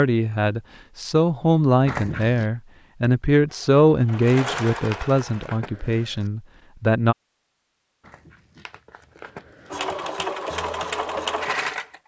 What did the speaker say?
party had so home-like an air, and appeared so engaged with their pleasant occupation, that not